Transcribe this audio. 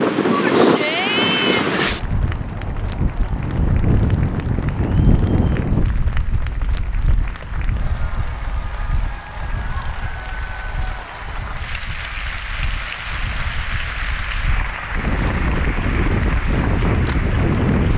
For shame!